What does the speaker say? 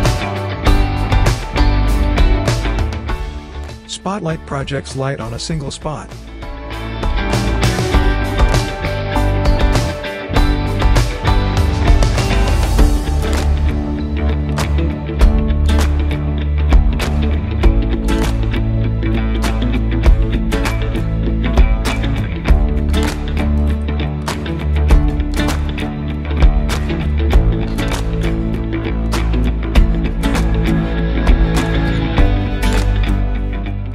Spotlight projects light on a single spot.